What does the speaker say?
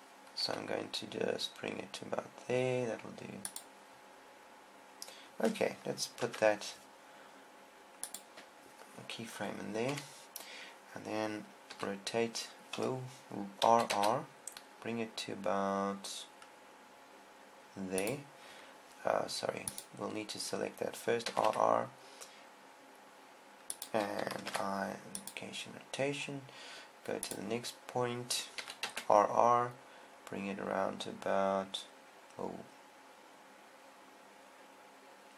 So I'm going to just bring it to about there. That'll do. Okay, let's put that keyframe in there, and then rotate RR, bring it to about there. Sorry, we'll need to select that first, RR, and location rotation, go to the next point, RR, bring it around to about